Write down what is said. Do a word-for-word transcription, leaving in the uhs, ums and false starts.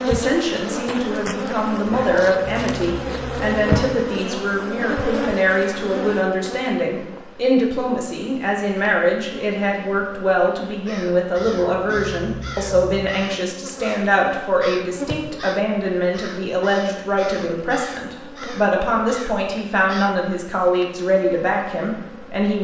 dissension seemed to have become the mother of amity, and antipathies were mere preliminaries to a good understanding. In diplomacy, as in marriage, it had worked well to begin with a little aversion, also been anxious to stand out for a distinct abandonment of the alleged right of impressment. But upon this point he found none of his colleagues ready to back him, and he